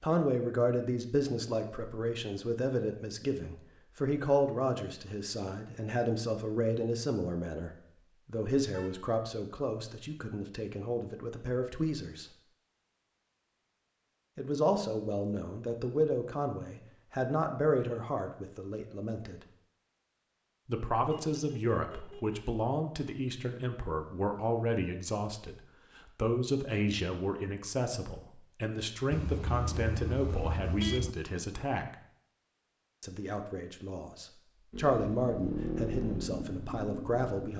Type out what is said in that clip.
Conway regarded these businesslike preparations with evident misgiving, for he called Rogers to his side and had himself arrayed in a similar manner, though his hair was cropped so close that you couldn't have taken hold of it with a pair of tweezers. It was also well known that the widow Conway had not buried her heart with the late lamented. The provinces of Europe which belonged to the Eastern Emperor were already exhausted. Those of Asia were inaccessible, and the strength of Constantinople had resisted his attack. Of the outraged laws, Charlie Marden had hidden himself in a pile of gravel behind